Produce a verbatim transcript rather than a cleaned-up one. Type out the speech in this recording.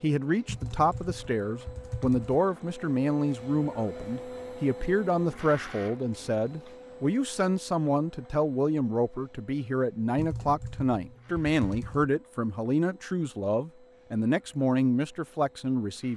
He had reached the top of the stairs when the door of Mister Manley's room opened. He appeared on the threshold and said, "Will you send someone to tell William Roper to be here at nine o'clock tonight?" Mister Manley heard it from Helena Truslove, and the next morning Mister Flexen received